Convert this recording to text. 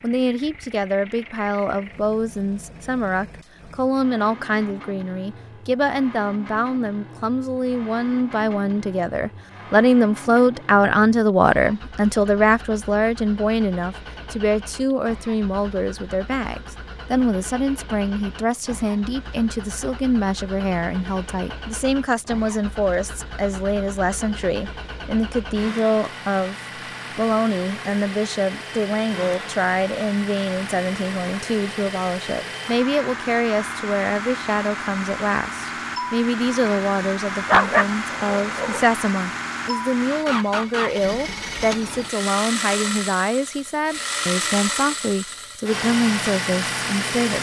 When they had heaped together a big pile of boughs and samarak, colum, and all kinds of greenery, Gibba and Thumb bound them clumsily one by one together, letting them float out onto the water, until the raft was large and buoyant enough to bear 2 or 3 Mulgars with their bags. Then with a sudden spring, he thrust his hand deep into the silken mesh of her hair and held tight. The same custom was in force as late as last century. In the Cathedral of Bologna, and the Bishop de Langle tried in vain in 1722 to abolish it. Maybe it will carry us to where every shadow comes at last. Maybe these are the waters of the fountains of Sassamon. Is the mule of Mulgar ill, that he sits alone hiding his eyes? He said. They swam softly to the glimmering surface and stared at